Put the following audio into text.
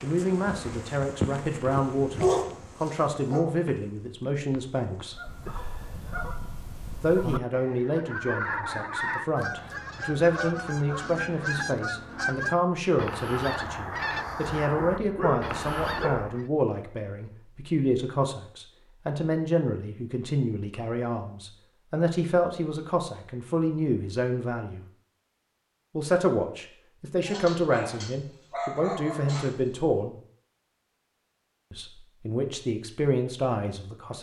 The moving mass of the Terrek's rapid brown waters contrasted more vividly with its motionless banks. Though he had only lately joined the Cossacks at the front, it was evident from the expression of his face and the calm assurance of his attitude that he had already acquired the somewhat proud and warlike bearing peculiar to Cossacks, and to men generally who continually carry arms, and that he felt he was a Cossack and fully knew his own value. "We'll set a watch. If they should come to ransom him, it won't do for him to have been torn," in which the experienced eyes of the Cossacks